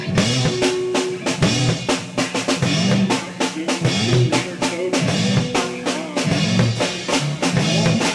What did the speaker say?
(no speech)